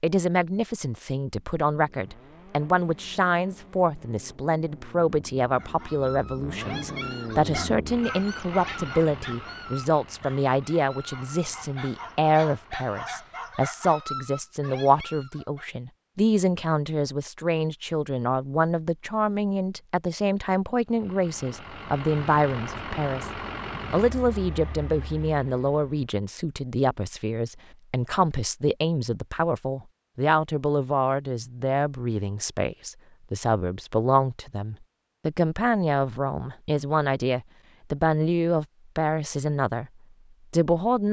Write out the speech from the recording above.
It is a magnificent thing to put on record, and one which shines forth in the splendid probity of our popular revolutions, that a certain incorruptibility results from the idea which exists in the air of Paris, as salt exists in the water of the ocean. These encounters with strange children are one of the charming and at the same time poignant graces of the environs of Paris. A little of Egypt and Bohemia in the lower region suited the upper spheres, and compassed the aims of the powerful. The outer boulevard is their breathing space. The suburbs belong to them. The Campagna of Rome is one idea. The banlieue of Paris is another. To behold